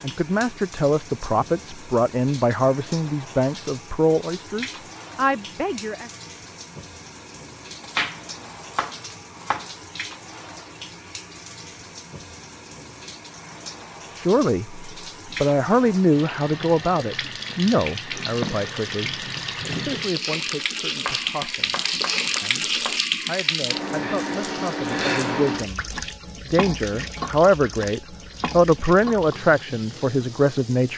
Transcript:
And could Master tell us the profits brought in by harvesting these banks of pearl oysters? I beg your Excellency. Surely, but I hardly knew how to go about it. No, I replied quickly, especially if one takes certain precautions. And I admit I felt less confident of his wisdom. Danger, however great, held a perennial attraction for his aggressive nature.